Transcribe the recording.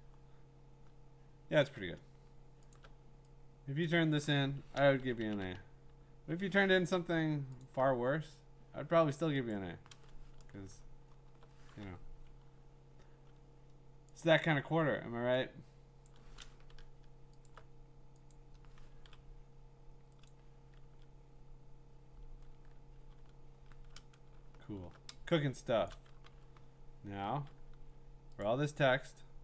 Yeah, it's pretty good. If you turned this in, I would give you an A. But if you turned in something far worse, I'd probably still give you an A. Because, you know, it's that kind of quarter, am I right? Cool. Cooking stuff. Now, for all this text,